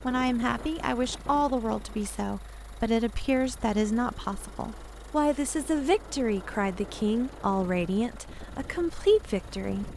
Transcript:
When I am happy, I wish all the world to be so, but it appears that is not possible." "Why, this is a victory!" cried the king, all radiant. "A complete victory.